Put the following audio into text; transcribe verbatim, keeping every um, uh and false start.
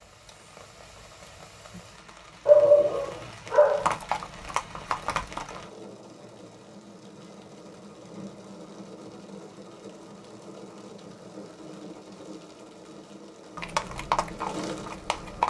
(no speech)